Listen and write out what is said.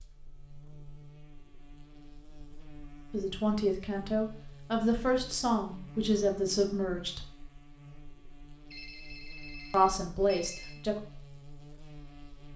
The 20th Canto of the First Song, which is of the Submerged. Cross and blazed,